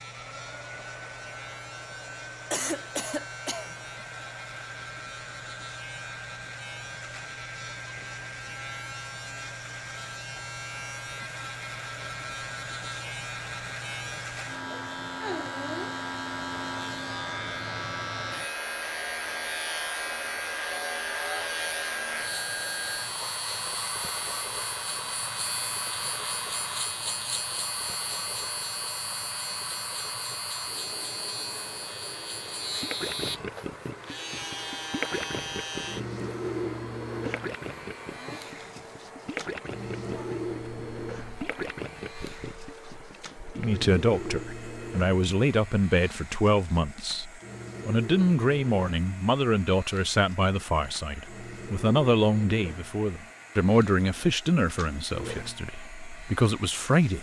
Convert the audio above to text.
Me to a doctor, and I was laid up in bed for 12 months. On a dim grey morning, mother and daughter sat by the fireside, with another long day before them. I'm ordering a fish dinner for himself yesterday, because it was Friday,